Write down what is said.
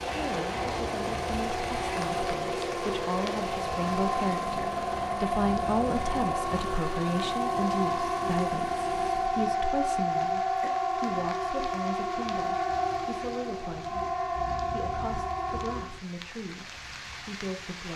Here represented in these text messages, which all have this rainbow character, define all attempts at appropriation and use, guidance. He is twice a man. He walks with eyes akimbo. He soliloquizes. He accosts the grass and the trees. He feels the blood.